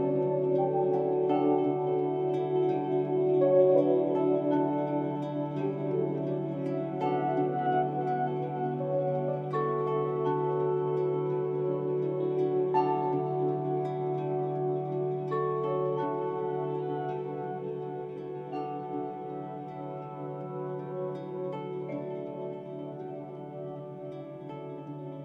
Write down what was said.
(no speech)